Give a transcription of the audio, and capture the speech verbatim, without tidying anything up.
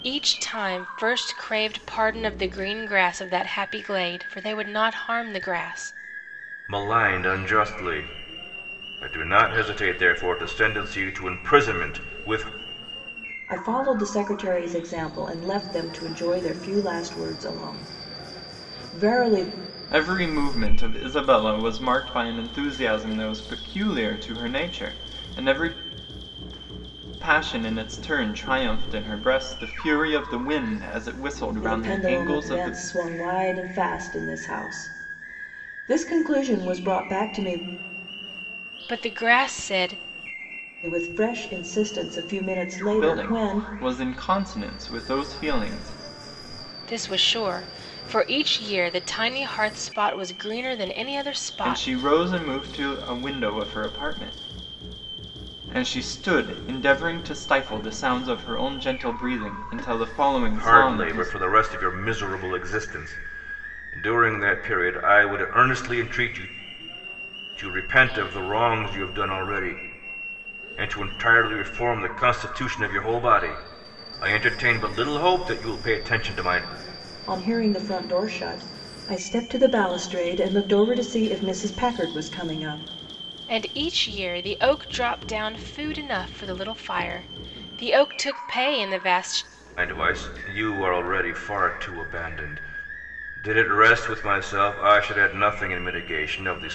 each time first craved pardon of the green grass of that happy glade, for they would not harm the grass. Maligned unjustly, I do not hesitate therefore to sentence you to imprisonment with... I followed the secretary's example and left them to enjoy their few last words alone. Verily, every movement of Isabella was marked by an enthusiasm that was peculiar to her nature, and every passion in its turn triumphed in her breast, the fury of the wind as it whistled round the angles of the... swung wide and fast in this house. This conclusion was brought back to me. But the grass said, with fresh insistence a few minutes later, building when... was in consonance with those feelings. This was sure, for each year the tiny hearth spot was greener than any other spot. And she rose and moved to a window of her apartment. And she stood, endeavoring to stifle the sounds of her own gentle breathing, until the following hard labor for the rest of your miserable existence. During that period, I would earnestly entreat you to repent of the wrongs you have done already, and to entirely reform the constitution of your whole body. I entertain but little hope that you will pay attention to mine. On hearing the front door shut, I stepped to the balustrade and looked over to see if Missus Packard was coming up. And each year the oak dropped down food enough for the little fire. The oak took pay in the vast... And Weiss, you are already far too abandoned. Did it rest with myself, I should add nothing in mitigation of the